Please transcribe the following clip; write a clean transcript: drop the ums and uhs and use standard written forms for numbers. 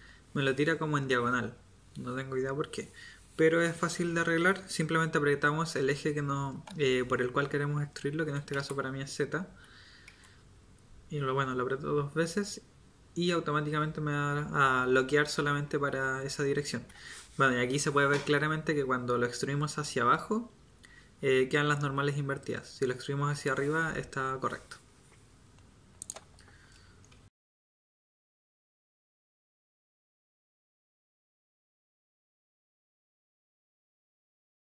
me lo tira como en diagonal. No tengo idea por qué. Pero es fácil de arreglar. Simplemente apretamos el eje que por el cual queremos extruirlo, que en este caso para mí es Z. Y lo aprieto 2 veces y automáticamente me va a bloquear solamente para esa dirección. Bueno, y aquí se puede ver claramente que cuando lo extruimos hacia abajo quedan las normales invertidas. Si lo extruimos hacia arriba está correcto.